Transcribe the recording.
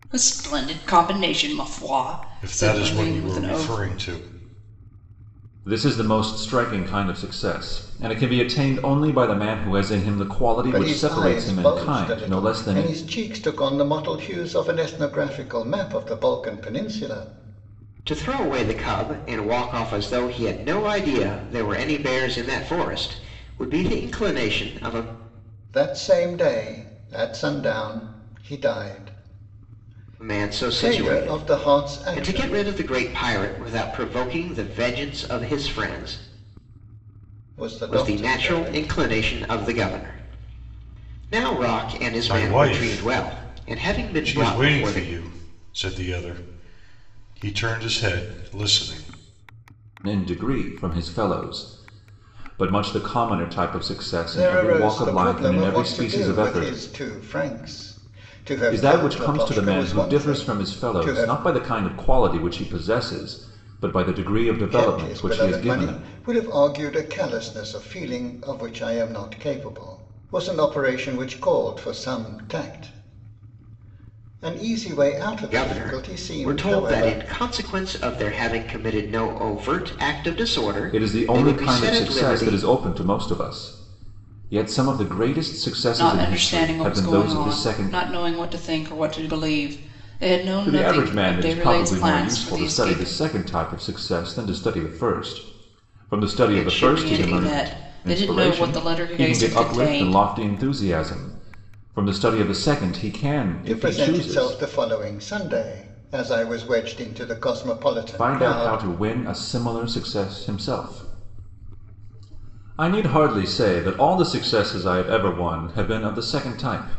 "A splendid combination, ma foi," if that is what you were referring to. This is the most striking kind of success, and it can be attained only by the man who has in him the quality which separates him in kind no less than... And his cheeks took on the mottled hues of an ethnographical map of the Balkan Peninsula. To throw away the cub and walk off as though he had no idea there were any bears in that forest would be the inclination of a... That same day, at sundown, he died. A man so situated, of the Heart's Action. And to get rid of the great pirate without provoking the vengeance of his friends was the natural inclination of the governor. Now Rock and his men were treated well, and having been brought before waiting for you, said the other. He turned his head, listening. In degree from his fellows, but much the commoner type of success in every walk of life and in every species of effort is that which comes to the man who differs from his fellows, not by the kind of quality which he possesses, but by the degree of development which he has given them. Would have argued a callousness of feeling of which I am not capable, was an operation which called for some tact. An easy way out of the difficulty seemed, we're told that in consequence of their having committed no overt act of disorder, it is the only kind of success that is open to most of us. Yet some of the greatest successes in history have been those of the second. Not knowing what to think or what to believe, they had known nothing. To the average man, it is probably more useful to study the second type of success than to study the first. From the study of the first, he can learn inspiration. He can get uplift and lofty enthusiasm. From the study of the second, he can, if he chooses, itself the following Sunday, as I was wedged into the cosmopolitan find out how to win a similar success himself. I need hardly say that all the successes I have ever won have been of the second type.